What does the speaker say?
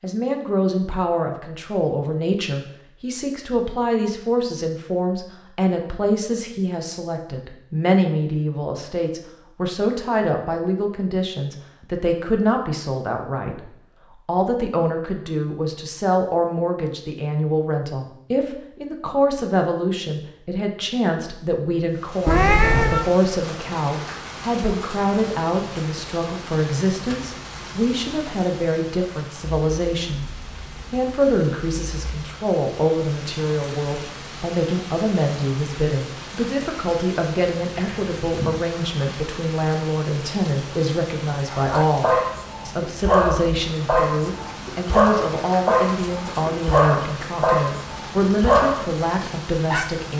As man grows in power of control over nature, he seeks to apply these forces in forms and at places he has selected. Many medieval estates were so tied up by legal conditions that they could not be sold outright. All that the owner could do was to sell or mortgage the annual rental. If, in the course of evolution, it had chanced that wheat and corn, the horse and the cow, had been crowded out in the struggle for existence, we should have had a very different civilization. Man further increases his control over the material world by making other men do his bidding. The difficulty of getting an equitable arrangement between landlord and tenant is recognized by all. Of civilization in Peru and those of all the Indians on the American continent were limited for lack of domestic